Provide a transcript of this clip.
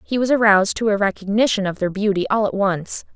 He was aroused to a recognition of their beauty all at once.